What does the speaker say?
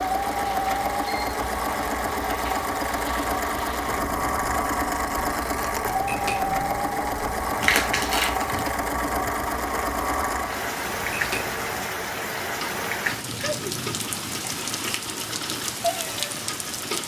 (no speech)